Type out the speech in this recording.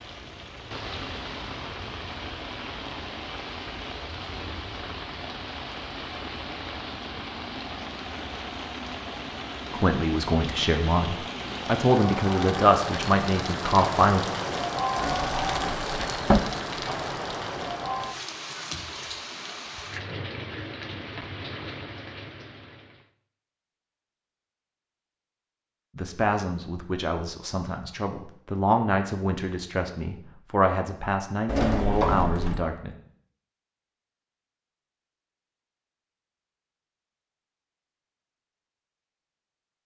Quentley was going to share mine. I told him because of the dust which might make him cough violently. The spasms with which I was sometimes troubled. The long nights of winter distressed me, for I had to pass 19 mortal hours in darkness.